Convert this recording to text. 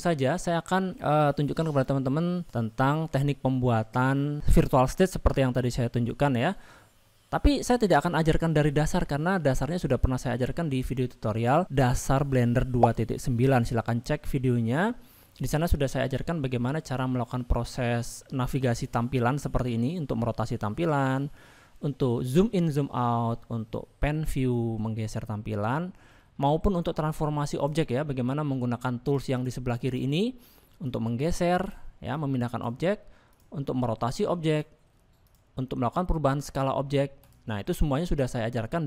saja saya akan tunjukkan kepada teman-teman tentang teknik pembuatan virtual stage seperti yang tadi saya tunjukkan ya. Tapi saya tidak akan ajarkan dari dasar karena dasarnya sudah pernah saya ajarkan di video tutorial dasar Blender 2.9. Silahkan cek videonya. Di sana sudah saya ajarkan bagaimana cara melakukan proses navigasi tampilan seperti ini untuk merotasi tampilan, untuk zoom in zoom out, untuk pan view menggeser tampilan, maupun untuk transformasi objek ya, bagaimana menggunakan tools yang di sebelah kiri ini untuk menggeser ya, memindahkan objek, untuk merotasi objek, untuk melakukan perubahan skala objek. Nah, itu semuanya sudah saya ajarkan